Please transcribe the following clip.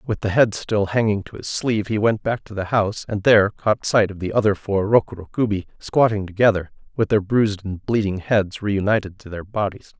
With the head still hanging to his sleeve, he went back to the house, and there caught sight of the other 4 Rokurokubi squatting together, with their bruised and bleeding heads reunited to their bodies.